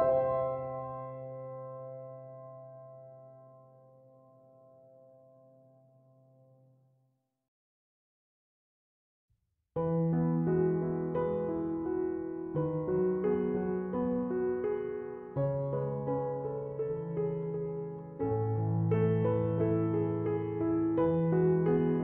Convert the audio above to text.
(no speech)